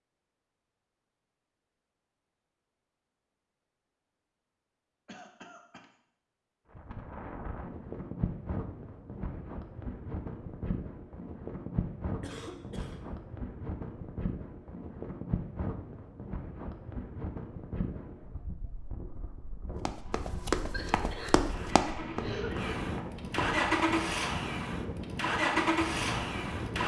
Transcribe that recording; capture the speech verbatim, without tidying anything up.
(no speech)